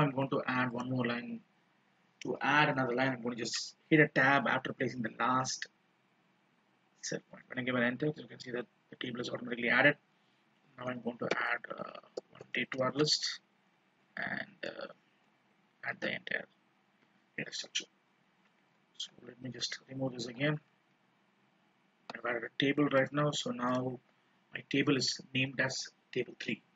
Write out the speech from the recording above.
I'm going to add one more line. To add another line, I'm going to just hit a tab after placing the last set point. When I give an enter, you can see that the table is automatically added. Now I'm going to add one date to our list and add the entire data structure. So let me just remove this again. I've added a table right now, so now my table is named as table 3.